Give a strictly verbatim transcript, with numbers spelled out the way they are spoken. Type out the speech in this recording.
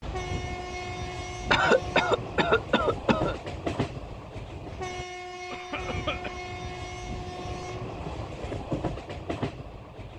(no speech)